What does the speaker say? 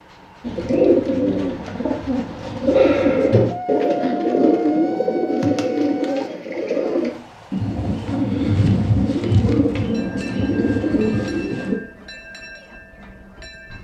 (no speech)